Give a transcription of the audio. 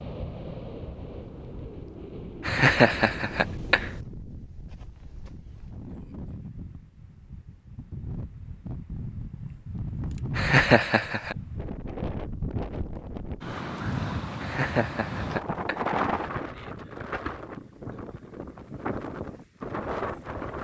(no speech)